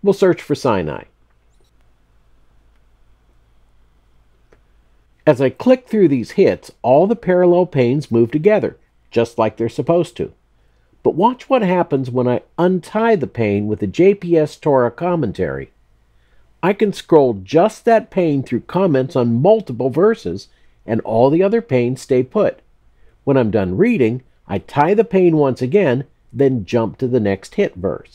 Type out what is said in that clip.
We'll search for Sinai. As I click through these hits, all the parallel panes move together, just like they're supposed to. But watch what happens when I untie the pane with the JPS Torah commentary. I can scroll just that pane through comments on multiple verses, and all the other panes stay put. When I'm done reading, I tie the pane once again, then jump to the next hit verse.